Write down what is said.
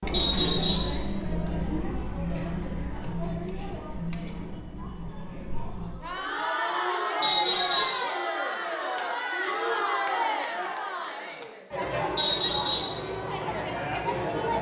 (no speech)